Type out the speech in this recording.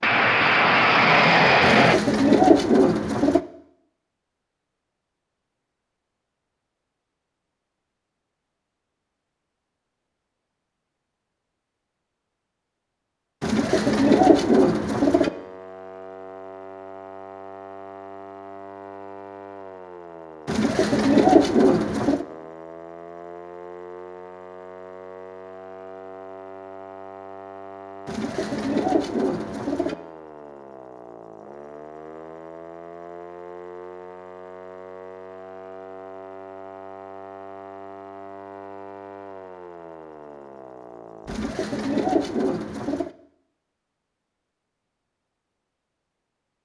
(no speech)